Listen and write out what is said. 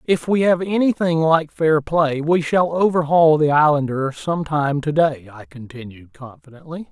If we have anything like fair play, we shall overhaul the Islanders sometime today, I continued confidently.